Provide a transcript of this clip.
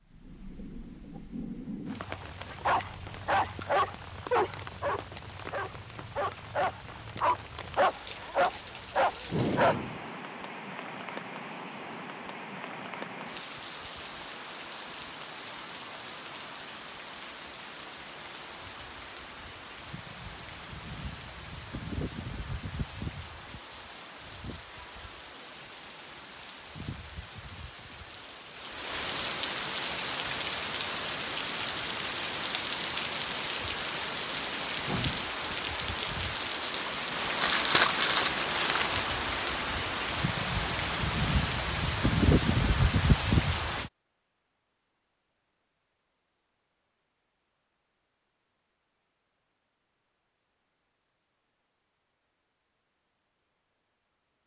(no speech)